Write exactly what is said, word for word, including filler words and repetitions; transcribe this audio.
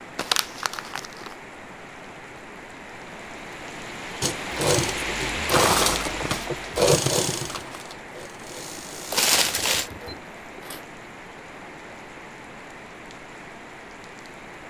(no speech)